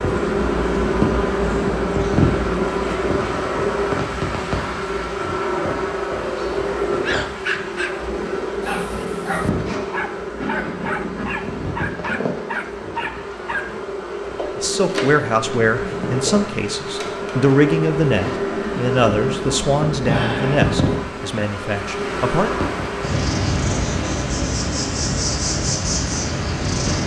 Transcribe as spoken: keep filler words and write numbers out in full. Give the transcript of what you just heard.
Silk warehouse where, in some cases, the rigging of the net, in others, the swan's down of the nest is manufactured. Apart